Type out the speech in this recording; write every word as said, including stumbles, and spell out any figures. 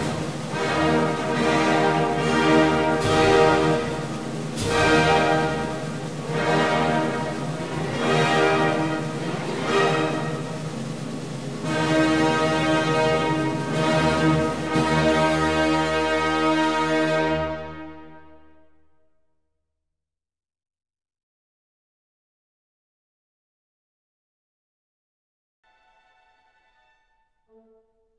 (no speech)